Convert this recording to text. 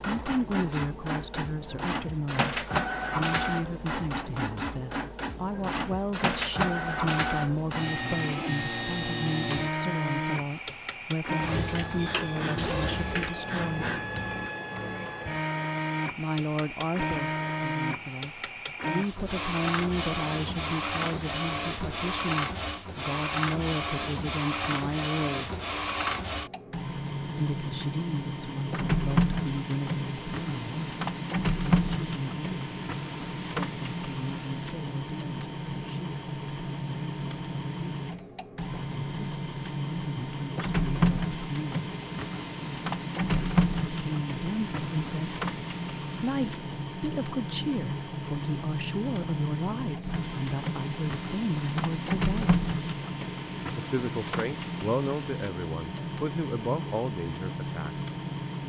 Catherine Guinevere called to her Sir Ector de Maris, and then she made her complaint to him and said, I wot well this shield was made by Morgan le Fay in despite of me and of Sir Launcelot, wherefore I dread me sore lest I should be destroyed. My Lord Arthur, said Launcelot, we put upon me that I should be cause of his departition. God knoweth it was against my will. And because she did this once, I loved Queen Guinevere. Knights, be of good cheer, for ye are sure of your lives, and that I heard say my lord Sir Gareth. His physical strength, well known to everyone, put him above all danger of attack.